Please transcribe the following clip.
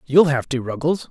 You'll have to, Ruggles.